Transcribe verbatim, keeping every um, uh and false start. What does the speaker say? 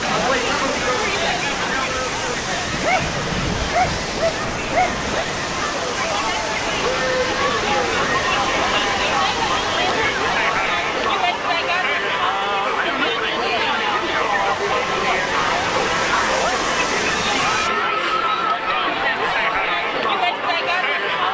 (no speech)